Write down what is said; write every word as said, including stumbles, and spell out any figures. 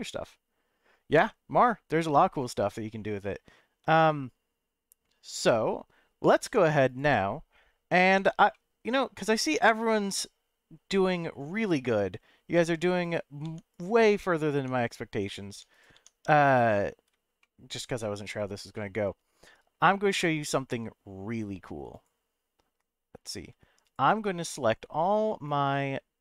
stuff. Yeah, more. There's a lot of cool stuff that you can do with it. Um, so let's go ahead now, and I, you know, because I see everyone's doing really good. You guys are doing way further than my expectations. Uh, just because I wasn't sure how this is going to go. I'm going to show you something really cool. Let's see. I'm going to select all my